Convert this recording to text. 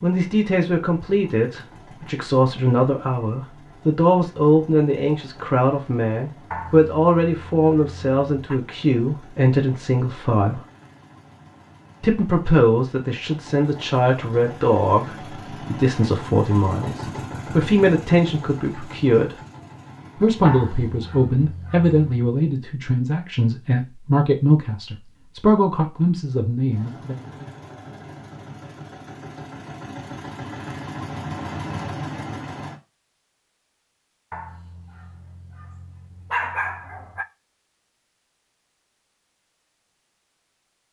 When these details were completed, which exhausted another hour, the door was opened and the anxious crowd of men, who had already formed themselves into a queue, entered in single file. Tippin proposed that they should send the child to Red Dog, a distance of 40 miles, where female attention could be procured. The first bundle of papers opened evidently related to transactions at Market Milcaster. Spargo caught glimpses of names that